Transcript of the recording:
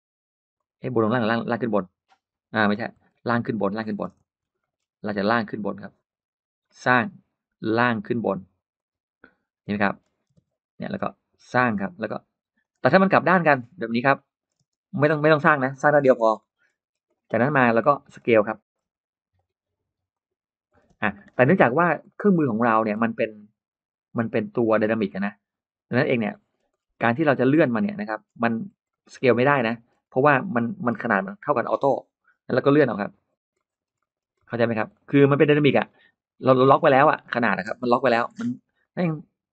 บนลงล่างล่างขึ้นบนไม่ใช่ล่างขึ้นบนเราจะล่างขึ้นบนครับสร้างล่างขึ้นบนเห็นไหมครับเนี่ยแล้วก็สร้างครับแล้วก็แต่ถ้ามันกลับด้านกันแบบนี้ครับไม่ต้องสร้างนะสร้างด้านเดียวพอจากนั้นมาแล้วก็สเกลครับแต่เนื่องจากว่าเครื่องมือของเราเนี่ยมันเป็นตัวไดนามิกนะดังนั้นเองเนี่ยการที่เราจะเลื่อนมันเนี่ยนะครับมันสเกลไม่ได้นะเพราะว่ามันขนาดมันเท่ากันออโต้แล้วก็เลื่อนเอาครับเข้าใจไหมครับคือมันเป็นไดนามิกเราล็อกไว้แล้วขนาดนะครับมันล็อกไว้แล้วมัน